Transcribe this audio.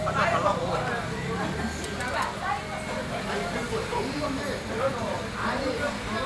(no speech)